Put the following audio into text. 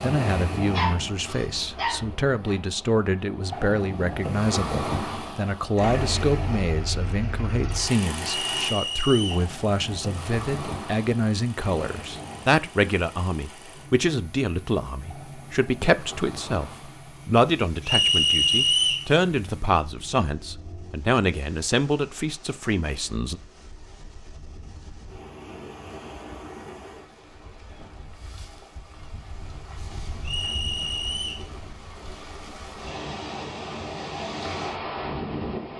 Then I had a view of Mercer's face, so terribly distorted it was barely recognizable. Then a kaleidoscope maze of inchoate scenes shot through with flashes of vivid, agonizing colors. That regular army, which is a dear little army, should be kept to itself, blooded on detachment duty, turned into the paths of science, and now and again assembled at feasts of Freemasons.